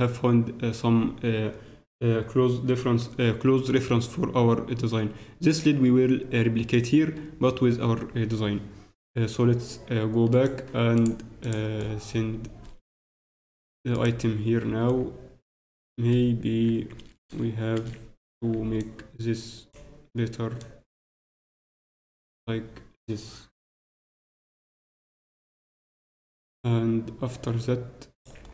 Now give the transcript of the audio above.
have found some close reference for our design. This lead we will replicate here, but with our design. So let's go back and send the item here now. Maybe we have to make this better, like this. And after that